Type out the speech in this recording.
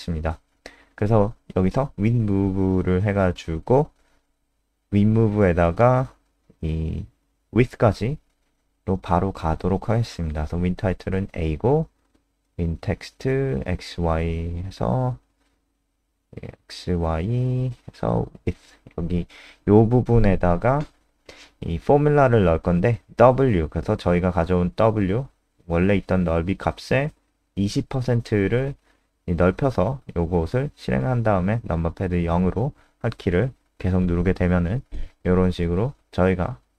것입니다. 그래서 여기서 withmove를 해가지고 withmove에다가 이 with까지로 바로 가도록 하겠습니다. 그래서 win 타이틀은 A고 win 텍스트 XY 해서 XY 해서 with 여기 요 부분에다가 이 포뮬라를 넣을 건데 W 그래서 저희가 가져온 W 원래 있던 넓이 값의 20%를 넓혀서 요것을 실행한 다음에 넘버패드 0으로 핫키를 계속 누르게 되면은 이런 식으로 저희가